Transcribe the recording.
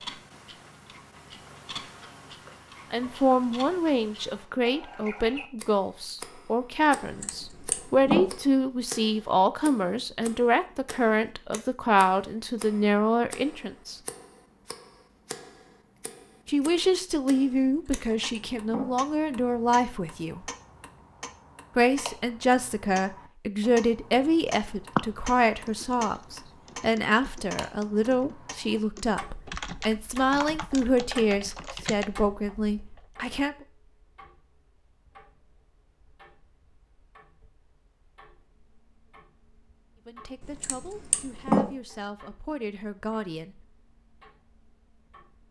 and form one range of great open gulfs or caverns, ready to receive all comers and direct the current of the crowd into the narrower entrance. She wishes to leave you because she can no longer endure life with you. Grace and Jessica exerted every effort to quiet her sobs, and after a little she looked up, and smiling through her tears, said brokenly, "I can't..." even take the trouble to have yourself appointed her guardian.